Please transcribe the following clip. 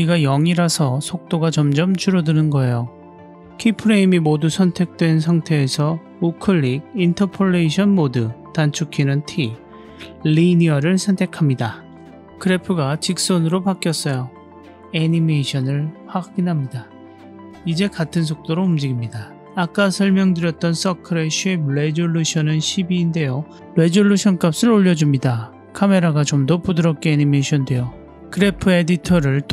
V가 0이라서 속도가 점점 줄어드는 거예요. 키프레임이 모두 선택된 상태에서 우클릭, 인터폴레이션 모드, 단축키는 T, 리니어를 선택합니다. 그래프가 직선으로 바뀌었어요. 애니메이션을 확인합니다. 이제 같은 속도로 움직입니다. 아까 설명드렸던 서클의 쉐입 레졸루션은 12인데요. 레졸루션 값을 올려줍니다. 카메라가 좀 더 부드럽게 애니메이션 돼요. 그래프 에디터를